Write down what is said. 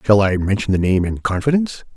Shall I mention the name in confidence?